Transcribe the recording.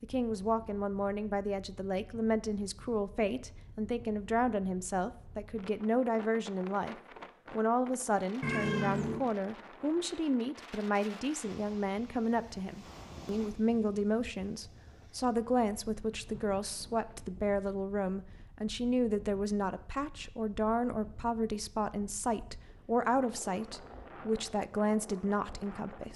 The king was walking one morning by the edge of the lake, lamenting his cruel fate, and thinking of drowning himself, that could get no diversion in life, when all of a sudden, turning round the corner, whom should he meet but a mighty decent young man coming up to him. With mingled emotions, saw the glance with which the girl swept the bare little room, and she knew that there was not a patch or darn or poverty spot in sight, or out of sight, which that glance did not encompass.